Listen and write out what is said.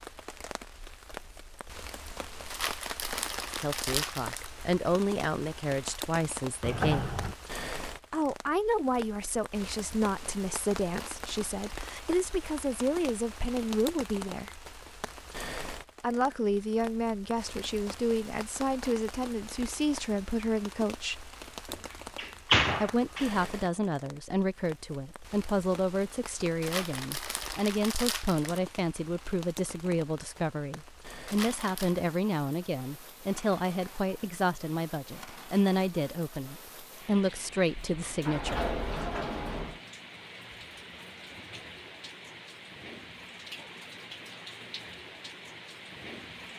Till 3 o'clock, and only out in the carriage twice since they came. Oh, I know why you are so anxious not to miss the dance, she said. It is because Azaleas of Pen and Rue will be there. Unluckily, the young man guessed what she was doing and signed to his attendants, who seized her and put her in the coach. I went through 6 others and recurred to it, and puzzled over its exterior again, and again postponed what I fancied would prove a disagreeable discovery. And this happened every now and again, until I had quite exhausted my budget, and then I did open it, and looked straight to the signature.